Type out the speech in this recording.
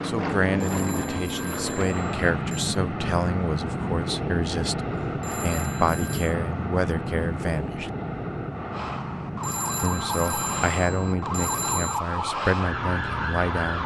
So grand an invitation displayed in characters so telling was of course irresistible, and body care and weather care vanished. So I had only to make a campfire, spread my blanket, and lie down,